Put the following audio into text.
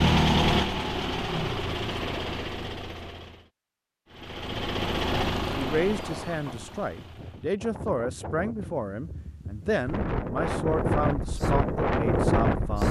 He raised his hand to strike. Dejah Thoris sprang before him, and then my sword found the spot that made Sam found.